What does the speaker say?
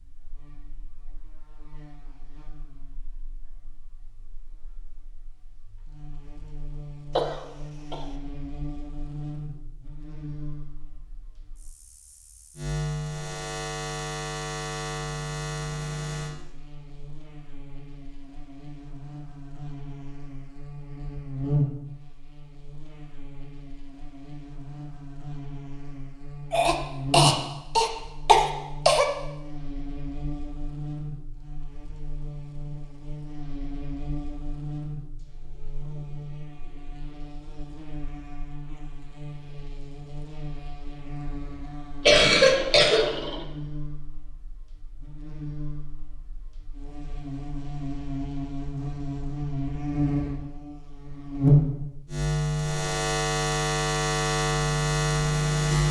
(no speech)